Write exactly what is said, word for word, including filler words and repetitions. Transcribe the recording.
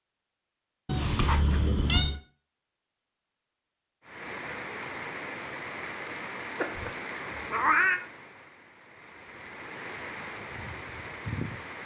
(no speech)